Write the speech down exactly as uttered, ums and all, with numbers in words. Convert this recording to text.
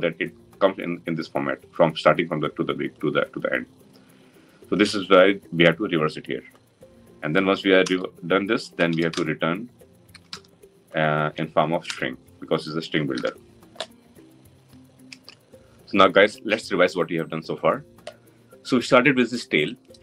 that it comes in, in this format from starting from the to the to the to the end. So this is why we have to reverse it here. And then once we have done this, then we have to return uh, in form of string, because it's a string builder. So now guys, let's revise what we have done so far. So we started with this tail.